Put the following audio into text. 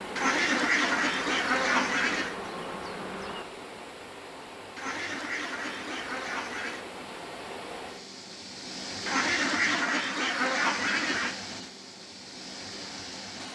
(no speech)